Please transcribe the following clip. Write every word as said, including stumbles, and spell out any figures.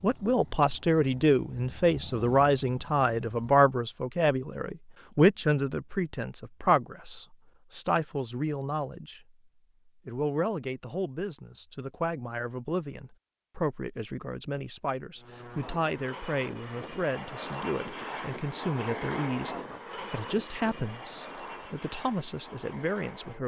What will posterity do in face of the rising tide of a barbarous vocabulary, which, under the pretense of progress, stifles real knowledge? It will relegate the whole business to the quagmire of oblivion, appropriate as regards many spiders, who tie their prey with a thread to subdue it and consume it at their ease. But it just happens that the Thomisist is at variance with her